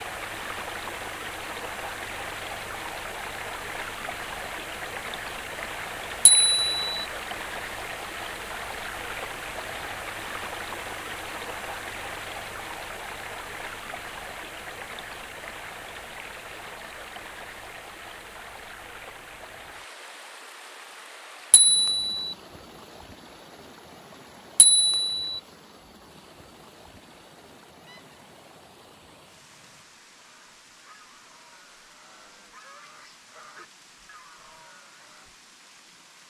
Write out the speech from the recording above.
(no speech)